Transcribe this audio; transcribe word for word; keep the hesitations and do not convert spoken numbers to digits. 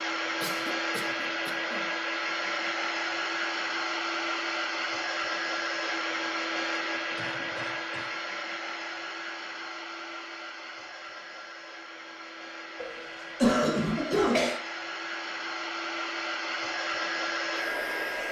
(no speech)